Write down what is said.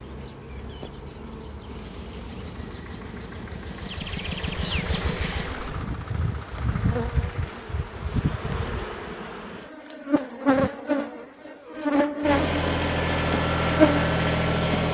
(no speech)